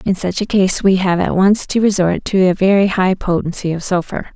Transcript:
In such a case, we have at once to resort to a very high potency of sulfur.